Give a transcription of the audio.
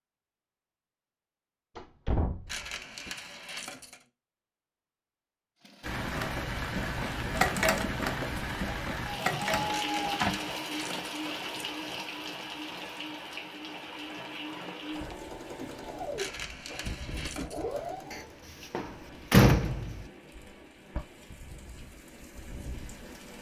(no speech)